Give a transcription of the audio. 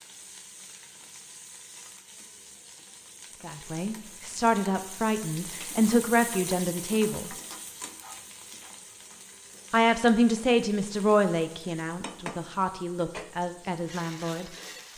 That way, started up frightened, and took refuge under the table. "I have something to say to Mr. Roylake," he announced, with a haughty look at his landlord.